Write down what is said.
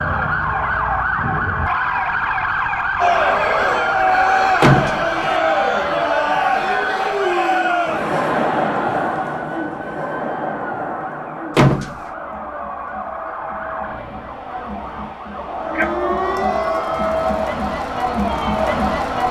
(no speech)